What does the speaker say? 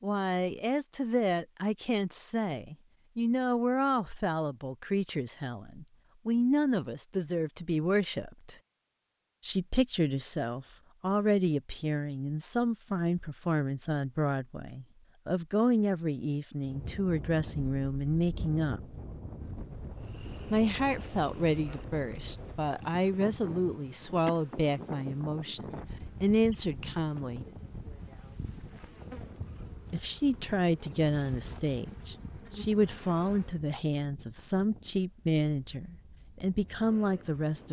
Why, as to that, I can't say. You know, we're all fallible creatures, Helen. We none of us deserve to be worshipped." She pictured herself already appearing in some fine performance on Broadway, of going every evening to her dressing room and making up. My heart felt ready to burst, but I resolutely swallowed back my emotion and answered calmly, if she tried to get on the stage, she would fall into the hands of some cheap manager and become like the rest